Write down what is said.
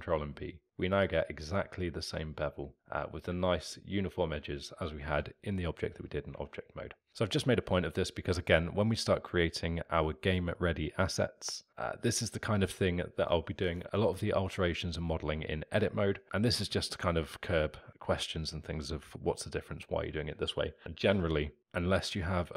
Control P. We now get exactly the same bevel with the nice uniform edges as we had in the object that we did in object mode. So I've just made a point of this because, again, when we start creating our game-ready assets, this is the kind of thing that I'll be doing a lot of the alterations and modeling in edit mode. And this is just to kind of curb questions and things of what's the difference, why are you doing it this way. And generally, unless you have